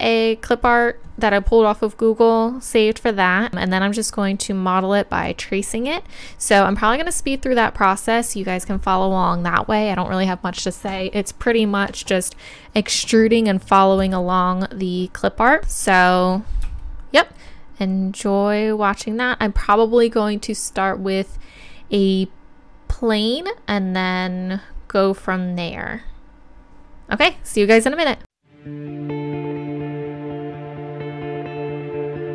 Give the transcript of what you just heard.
a clip art that I pulled off of Google saved for that, and then I'm just going to model it by tracing it. So I'm probably going to speed through that process so you guys can follow along that way. I don't really have much to say. It's pretty much just extruding and following along the clip art. So yep, enjoy watching that. I'm probably going to start with a plane and then go from there. Okay, see you guys in a minute.